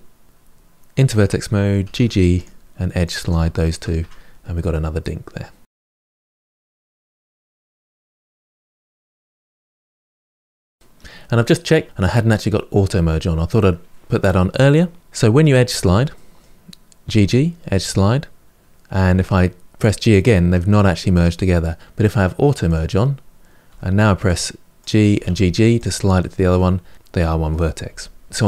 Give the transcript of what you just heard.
Into vertex mode, GG, and edge slide those two, and we've got another dink there. And I've just checked, and I hadn't actually got auto merge on. I thought I'd put that on earlier. So when you edge slide, GG, edge slide, and if I press G again, they've not actually merged together. But if I have auto merge on, and now I press G and GG to slide it to the other one, they are one vertex. So